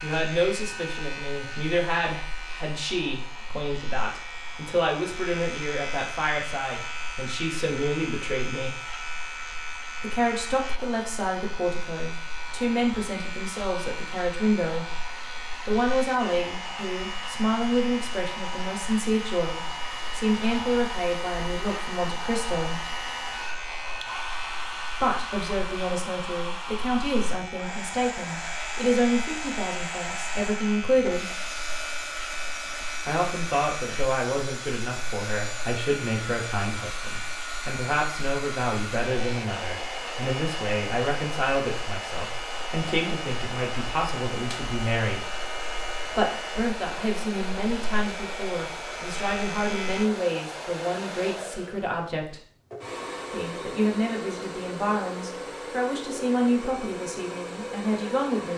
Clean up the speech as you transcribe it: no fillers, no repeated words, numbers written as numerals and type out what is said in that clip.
You had no suspicion of me, neither had she, pointing to Dot, until I whispered in her ear at that fireside, and she so nearly betrayed me. The carriage stopped at the left side of the portico. 2 men presented themselves at the carriage window. The one was our lady, who, smiling with an expression of the most sincere joy, seemed amply repaid by a new look from Monte Cristo. But, observed the honest notary, the Count is, I think, mistaken. It is only 50,000 francs, everything included. I often thought that though I wasn't good enough for her, I should make her a kind husband, and perhaps know her value better than another, and in this way I reconciled it to myself, and came to think it might be possible that we should be married. But, Bertha, I have seen you many times before, and striving hard in many ways for one great secret object. That you have never visited the environs, for I wish to see my new property this evening, and had you gone with me,